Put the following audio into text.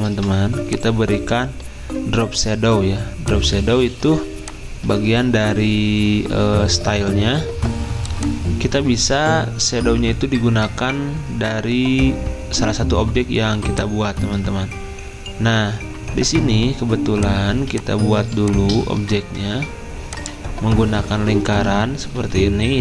teman-teman, kita berikan drop shadow ya. Drop shadow itu bagian dari stylenya. Kita bisa shadownya itu digunakan dari salah satu objek yang kita buat, teman-teman. Nah, di sini kebetulan kita buat dulu objeknya menggunakan lingkaran seperti ini